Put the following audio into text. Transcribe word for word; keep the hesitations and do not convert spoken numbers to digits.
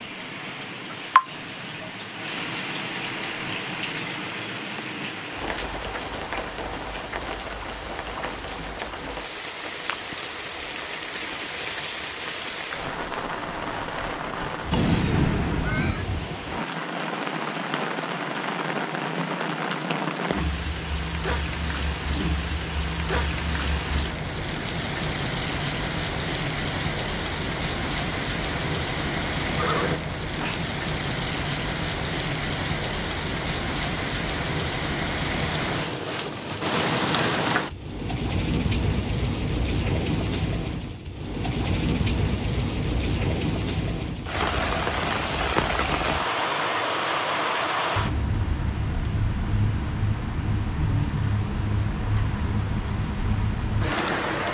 (no speech)